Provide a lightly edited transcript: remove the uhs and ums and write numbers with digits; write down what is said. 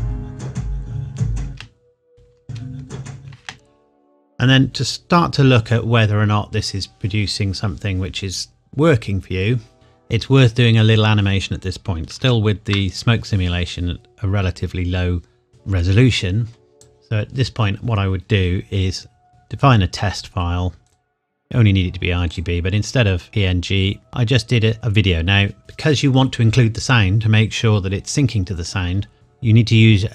And then to start to look at whether or not this is producing something which is working for you, it's worth doing a little animation at this point, still with the smoke simulation at a relatively low resolution. So at this point, what I would do is define a test file. You only need it to be RGB, but instead of PNG, I just did a video. Now, because you want to include the sound to make sure that it's syncing to the sound, you need to use